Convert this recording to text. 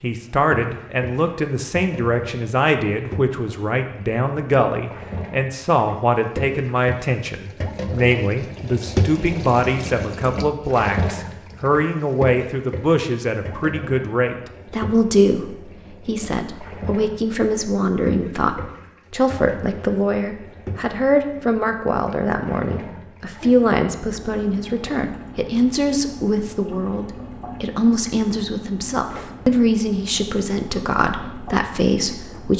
He started and looked in the same direction as I did, which was right down the gully, and saw what had taken my attention, namely, the stooping bodies of a couple of blacks hurrying away through the bushes at a pretty good rate. "That will do," he said, awaking from his wandering thought. Cholford, like the lawyer, had heard from Mark Wilder that morning a few lines postponing his return. It answers with the world. It almost answers with himself. The reason he should present to God that face which